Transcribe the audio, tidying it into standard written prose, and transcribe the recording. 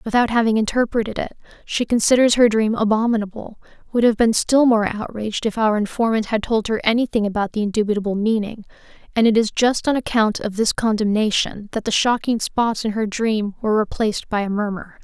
Without having interpreted it, she considers her dream abominable, would have been still more outraged if our informant had told her anything about the indubitable meaning, and it is just on account of this condemnation that the shocking spots in her dream were replaced by a murmur.